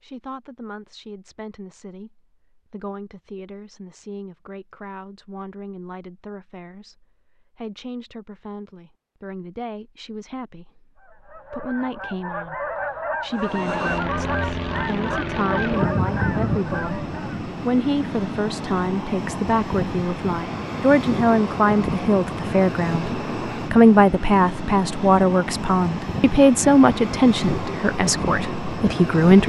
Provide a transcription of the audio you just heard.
She thought that the months she had spent in the city, the going to theaters and the seeing of great crowds wandering in lighted thoroughfares, had changed her profoundly. During the day, she was happy. But when night came on, she began to grow restless. There is a time in the life of every boy when he, for the first time, takes the backward view of life. George and Helen climbed the hill to the fairground, coming by the path past Waterworks Pond. She paid so much attention to her escort that he grew interested.